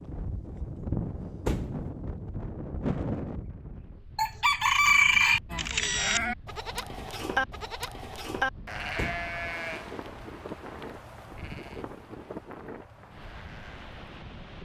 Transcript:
(no speech)